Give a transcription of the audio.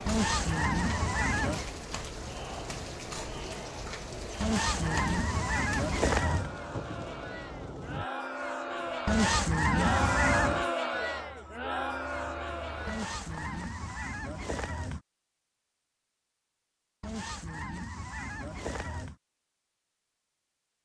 (no speech)